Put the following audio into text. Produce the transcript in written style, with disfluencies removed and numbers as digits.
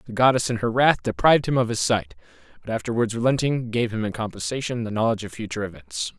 The goddess in her wrath deprived him of his sight, but afterwards relenting, gave him in compensation the knowledge of future events.